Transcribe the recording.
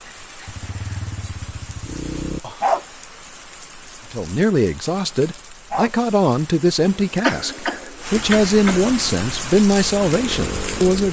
Until nearly exhausted, I caught on to this empty cask, which has in one sense been my salvation. It was a